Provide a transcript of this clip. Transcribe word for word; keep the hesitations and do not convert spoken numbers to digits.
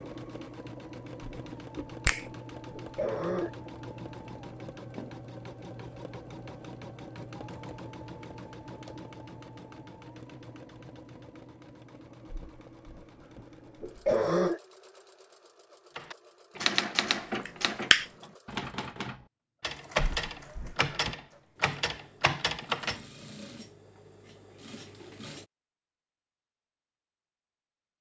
(no speech)